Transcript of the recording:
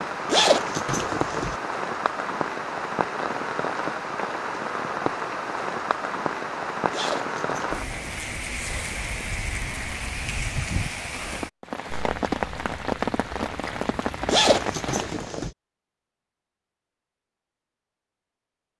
(no speech)